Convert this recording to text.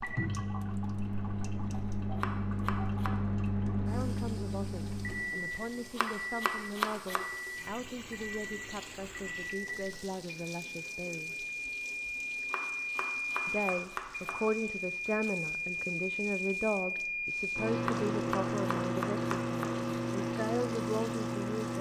Down comes the bottle, and upon listening to thump from the nozzle, out into the ready cup gushes the deep red blood of the luscious berry. Day, according to the stamina and condition of the dog, is supposed to be the proper amount of exercise, and scales are brought into use